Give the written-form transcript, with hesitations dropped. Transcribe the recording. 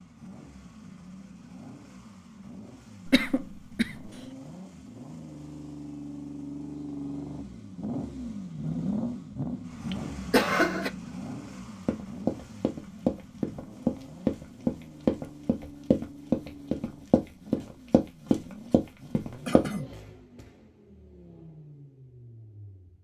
(no speech)